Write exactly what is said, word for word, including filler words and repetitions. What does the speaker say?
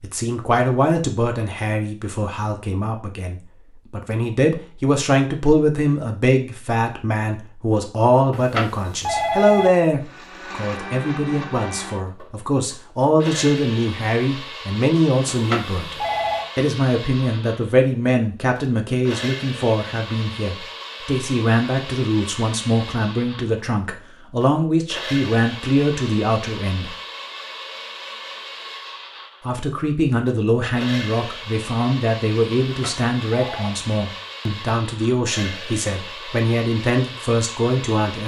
It seemed quite a while to Bert and Harry before Hal came up again. But when he did, he was trying to pull with him a big, fat man who was all but unconscious. "Hello there!" called everybody at once, for, of course, all the children knew Harry and many also knew Bert. "It is my opinion that the very men Captain McKay is looking for have been here." Stacy ran back to the roots, once more clambering to the trunk, along which he ran clear to the outer end. After creeping under the low-hanging rock, they found that they were able to stand erect once more. "Down to the ocean," he said, when he had intended first going to Aunt